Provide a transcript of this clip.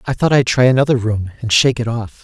I thought I'd try another room and shake it off.